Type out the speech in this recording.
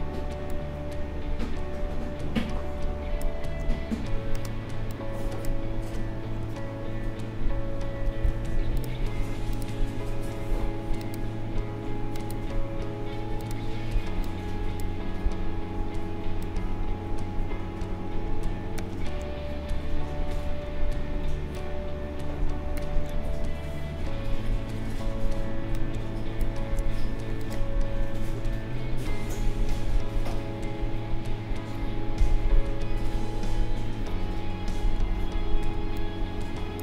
(no speech)